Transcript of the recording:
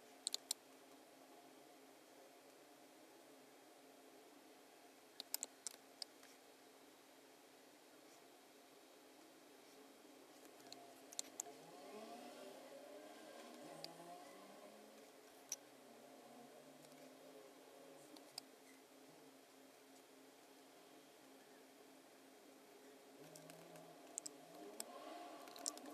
(no speech)